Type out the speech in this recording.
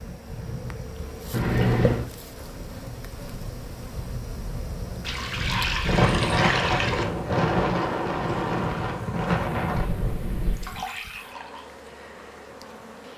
(no speech)